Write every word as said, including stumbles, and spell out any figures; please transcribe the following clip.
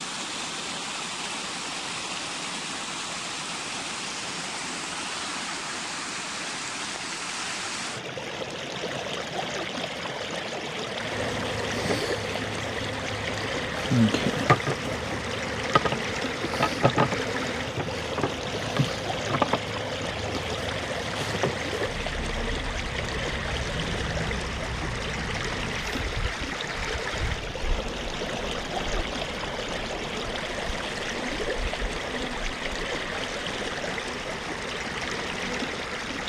Okay.